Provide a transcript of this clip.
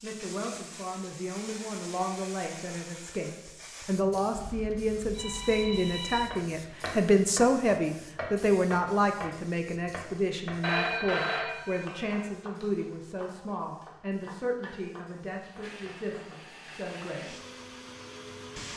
Mr. Welch's farm was the only one along the lake that had escaped, and the loss the Indians had sustained in attacking it had been so heavy that they were not likely to make an expedition in that quarter, where the chances of booty were so small and the certainty of a desperate resistance so great.